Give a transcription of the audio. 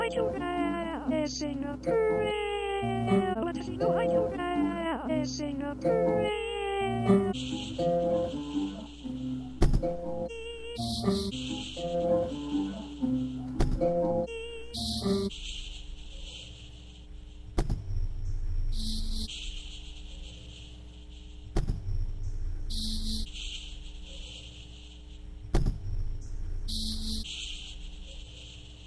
(no speech)